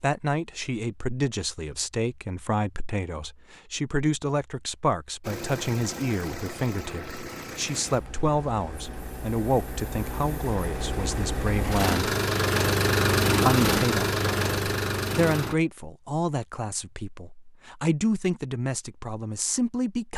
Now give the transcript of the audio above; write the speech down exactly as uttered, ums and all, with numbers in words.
That night she ate prodigiously of steak and fried potatoes. She produced electric sparks by touching his ear with her fingertip. She slept twelve hours and awoke to think how glorious was this brave land. They're ungrateful, all that class of people. I do think the domestic problem is simply because